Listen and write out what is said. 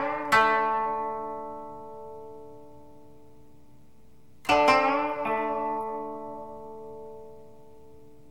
(no speech)